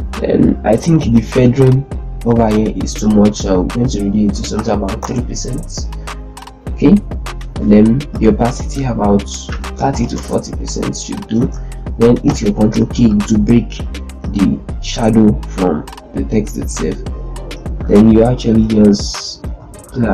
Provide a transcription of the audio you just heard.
I think the federal over here is too much. I'm going to reduce it to something about 3%. Okay, and then the opacity about 30 to 40% should do. Then hit your Ctrl key to break the shadow from the text itself. Then you actually just